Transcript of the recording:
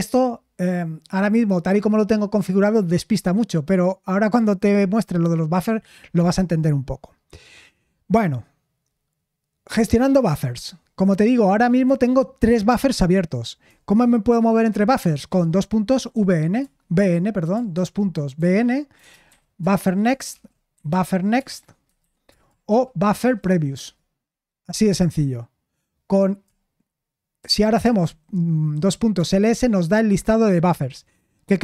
Esto ahora mismo, tal y como lo tengo configurado, despista mucho, pero ahora cuando te muestre lo de los buffers lo vas a entender un poco. Bueno, gestionando buffers. Como te digo, ahora mismo tengo 3 buffers abiertos. ¿Cómo me puedo mover entre buffers? Con 2 puntos bn, buffer next o buffer previous. Así de sencillo. Si ahora hacemos 2 puntos ls nos da el listado de buffers.